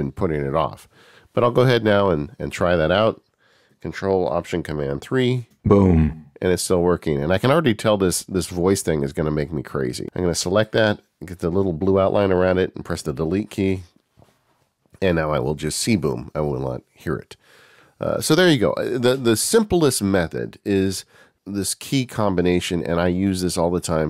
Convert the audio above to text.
been putting it off. But I'll go ahead now and try that out. Control Option Command 3. Boom. And it's still working. And I can already tell this voice thing is going to make me crazy. I'm going to select that, get the little blue outline around it, and press the delete key. And now I will just see boom. I will not hear it. So there you go. The simplest method is this key combination, and I use this all the time.